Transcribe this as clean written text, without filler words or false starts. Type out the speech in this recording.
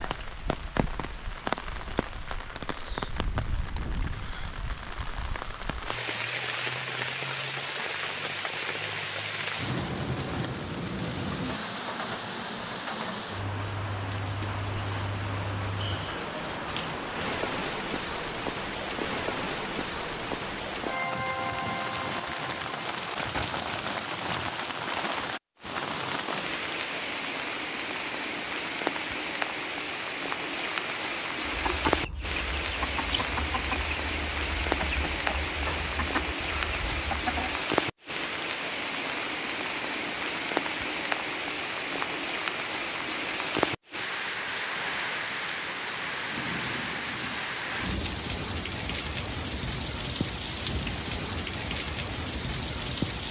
(no speech)